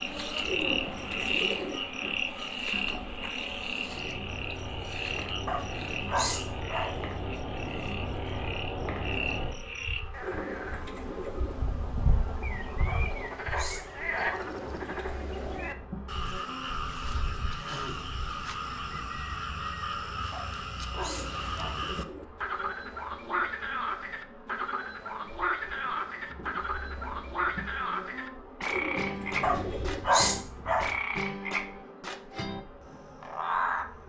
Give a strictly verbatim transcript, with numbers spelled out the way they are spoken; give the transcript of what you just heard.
(no speech)